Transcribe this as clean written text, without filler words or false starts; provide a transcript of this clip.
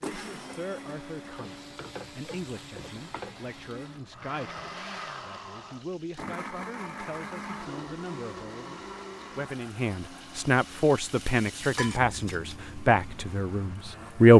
Sir Arthur Cummings, an English gentleman, lecturer in sky training. He will be a sky trotter and tells us he owns a number of those. Weapon in hand, Snap forced the panic-stricken passengers back to their rooms.